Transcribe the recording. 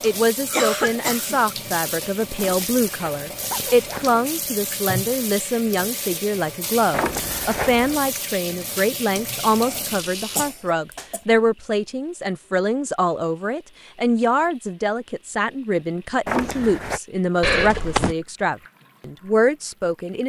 It was a silken and soft fabric of a pale blue color. It clung to the slender, lissom young figure like a glove. A fan-like train of great length almost covered the hearthrug. There were platings and frillings all over it, and yards of delicate satin ribbon cut into loops in the most recklessly extravagant. Words spoken in